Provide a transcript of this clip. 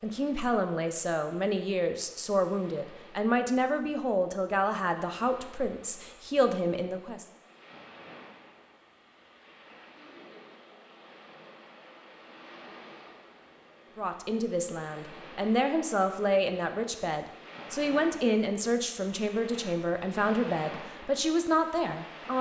And King Pellam lay so many years sore wounded, and might never be whole till Galahad the haut prince healed him in the quest. Brought into this land, and there himself lay in that rich bed. So he went in and searched from chamber to chamber, and found her bed, but she was not there.